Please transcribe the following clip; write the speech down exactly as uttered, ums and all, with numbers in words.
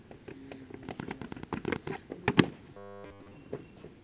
(no speech)